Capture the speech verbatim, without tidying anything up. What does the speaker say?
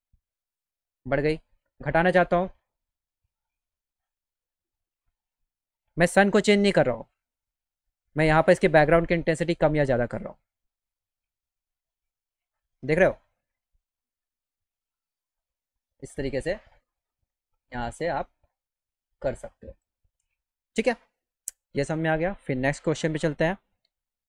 बढ़ गई, घटाना चाहता हूँ, मैं सन को चेंज नहीं कर रहा हूँ, मैं यहाँ पर इसके बैकग्राउंड की इंटेंसिटी कम या ज़्यादा कर रहा हूँ। देख रहे हो, इस तरीके से यहाँ से आप कर सकते हो। ठीक है, ये समझ में आ गया। फिर नेक्स्ट क्वेश्चन पे चलते हैं।